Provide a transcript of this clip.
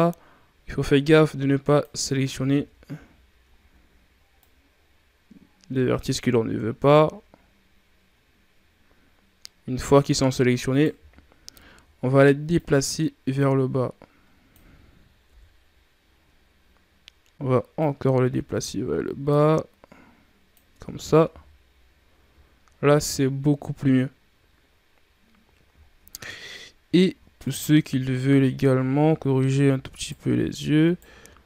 Il faut faire gaffe de ne pas sélectionner les vertices que l'on ne veut pas. Une fois qu'ils sont sélectionnés, on va les déplacer vers le bas. On va encore le déplacer vers le bas. Comme ça. Là, c'est beaucoup plus mieux. Et pour ceux qui le veulent également, corriger un tout petit peu les yeux.